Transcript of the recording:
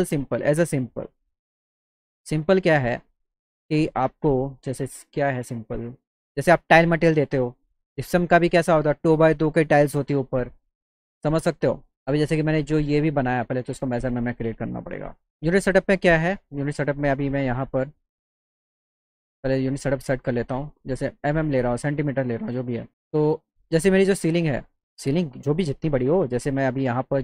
Simple क्या है कि आपको जैसे क्या है सिंपल, जैसे आप टाइल मटेरियल देते हो, जिप्सम का भी कैसा होता है 2x2 की टाइल्स होती है ऊपर, समझ सकते हो। अभी जैसे कि मैंने जो ये भी बनाया, पहले तो इसका मेजरमेंट में क्रिएट करना पड़ेगा। यूनिट सेटअप में क्या है, यूनिट सेटअप में अभी मैं यहाँ पर पहले यूनिट सेटअप सेट कर लेता हूँ। जैसे ले रहा हूँ, सेंटीमीटर ले रहा हूँ, जो भी है। तो जैसे मेरी जो सीलिंग है, सीलिंग जो भी जितनी बड़ी हो, जैसे मैं अभी यहाँ पर